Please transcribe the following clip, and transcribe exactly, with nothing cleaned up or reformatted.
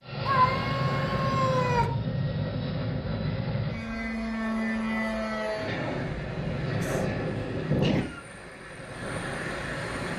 (no speech)